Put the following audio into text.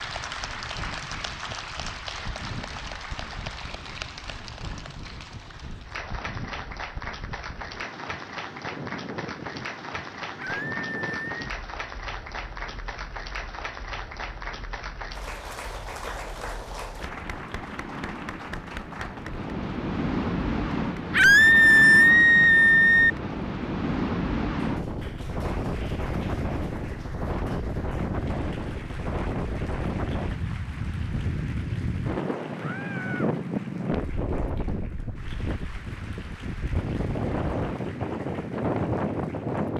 (no speech)